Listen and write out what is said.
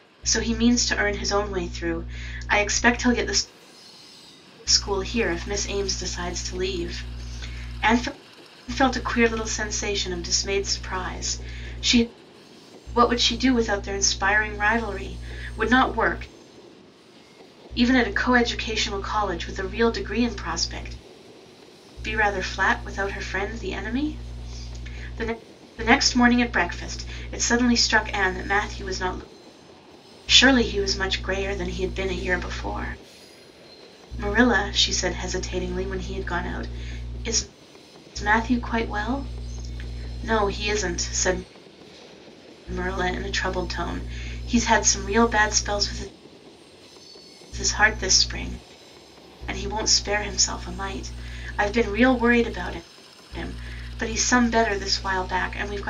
So he means to earn his own way through. I expect he'll get the school here if Miss Ames decides to leave. Anne felt a queer little sensation of dismayed surprise. What would she do without their inspiring rivalry? Would not work, even at a coeducational college with a real degree in prospect. Be rather flat without her friend, the enemy? The next morning at breakfast, it suddenly struck Anne that Matthew was not. Surely he was much grayer than he had been a year before. Marilla, she said hesitatingly when he had gone out, is Matthew quite well? No, he isn't, said Marilla in a troubled tone. He's had some real bad spells with his heart this spring, and he won't spare himself a mite. I've been real worried about him, but he's some better this while back, and we've